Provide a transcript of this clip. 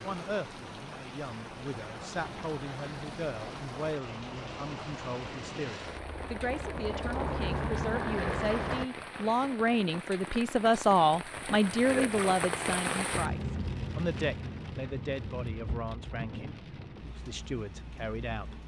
On Earth, a young widow sat holding her little girl and wailing with uncontrolled hysteria. The grace of the eternal King preserve you in safety, long reigning for the peace of us all, my dearly beloved son in Christ. On the deck lay the dead body of Rance Rankin, which the stewards carried out